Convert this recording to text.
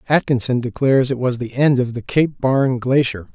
Atkinson declares it was the end of the Cape Barne Glacier.